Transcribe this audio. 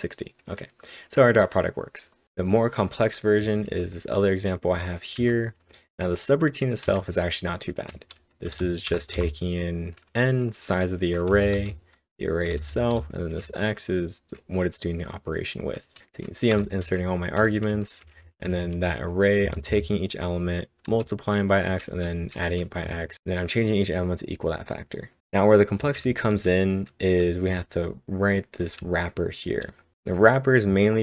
60. Okay, so our dot product works. The more complex version is this other example I have here. Now the subroutine itself is actually not too bad. This is just taking in n, size of the array itself, and then this x is what it's doing the operation with. So you can see I'm inserting all my arguments, and then that array, I'm taking each element, multiplying by x, and then adding it by x, and then I'm changing each element to equal that factor. Now where the complexity comes in is we have to write this wrapper here. The wrapper is mainly